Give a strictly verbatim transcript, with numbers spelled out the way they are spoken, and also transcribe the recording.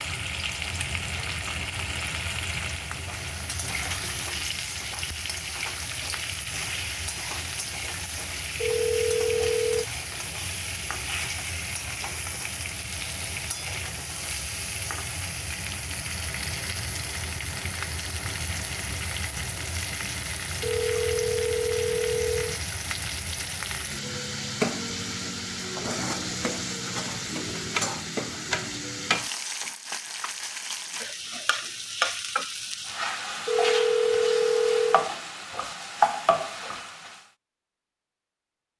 (no speech)